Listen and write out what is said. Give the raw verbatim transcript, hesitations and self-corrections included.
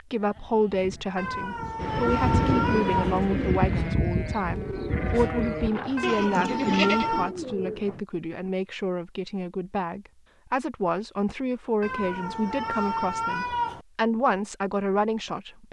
give up whole days to hunting, for we had to keep moving along with the wagons all the time, or it would have been easy enough in many parts to locate the kudu and make sure of getting a good bag. As it was, on three or four occasions we did come across them, and once I got a running shot,